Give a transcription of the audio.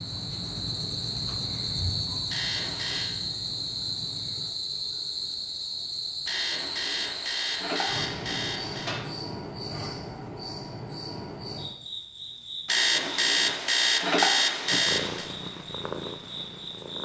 (no speech)